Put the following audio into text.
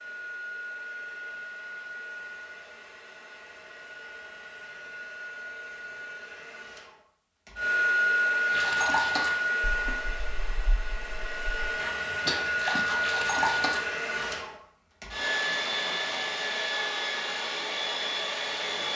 (no speech)